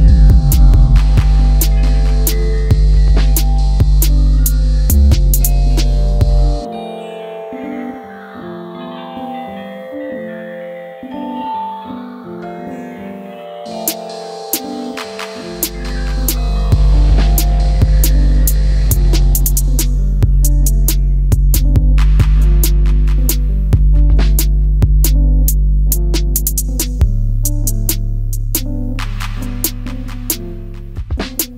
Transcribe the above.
(no speech)